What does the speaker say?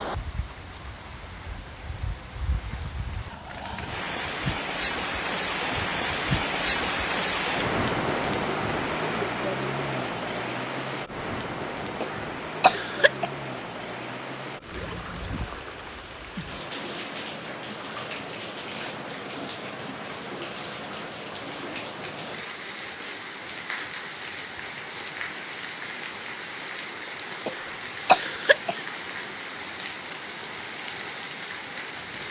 (no speech)